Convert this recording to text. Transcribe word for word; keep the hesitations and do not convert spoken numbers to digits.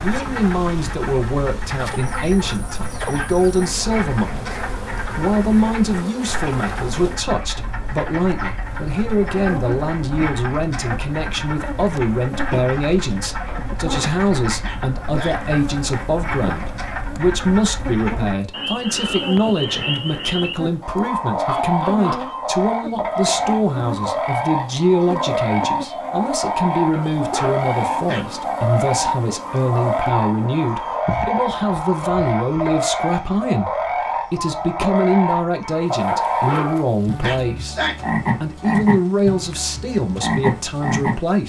namely mines that were worked out in ancient times were gold and silver mines, while the mines of useful metals were touched, but lightly. But here again the land yields rent in connection with other rent-bearing agents, such as houses and other agents above ground, which must be repaired. Scientific knowledge and mechanical improvement have combined to unlock the storehouses of the geologic ages. Unless it can be removed to another forest, and thus have its earning power renewed, it will have the value only of scrap iron. It has become an indirect agent in the wrong place. And even the rails of steel must be at times replaced.